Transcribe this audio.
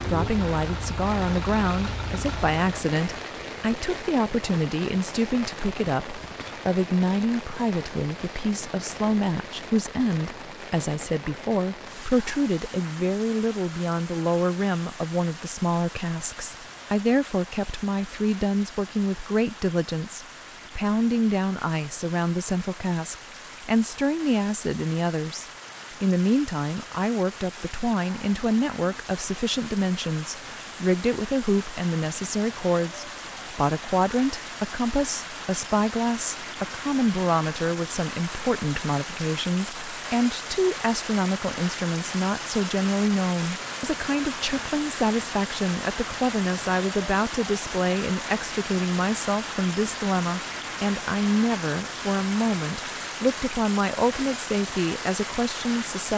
Dropping a lighted cigar on the ground, as if by accident, I took the opportunity, in stooping to pick it up, of igniting privately the piece of slow match whose end, as I said before, protruded a very little beyond the lower rim of one of the smaller casks. I therefore kept my 3 duns working with great diligence, pounding down ice around the central cask, and stirring the acid in the others. In the meantime I worked up the twine into a network of sufficient dimensions, rigged it with a hoop and the necessary cords, bought a quadrant, a compass, a spyglass, a common barometer with some important modifications, and 2 astronomical instruments not so generally known. With a kind of chuckling satisfaction at the cleverness I was about to display in extricating myself from this dilemma, and I never for a moment looked upon my ultimate safety as a question susceptible